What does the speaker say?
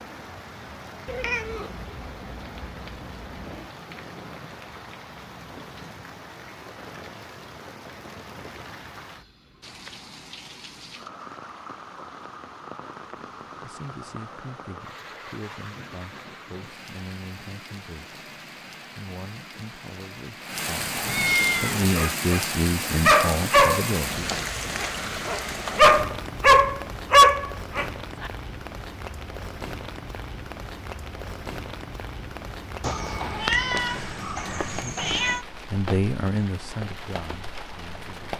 seem to see a two figures, two of them black, both seemingly half-embraced, and one intolerably strong, certainly as this is in all probability. And they are in the sight of God.